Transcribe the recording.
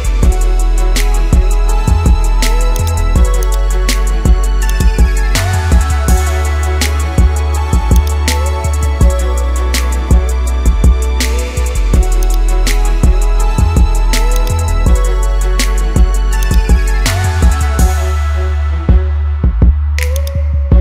(no speech)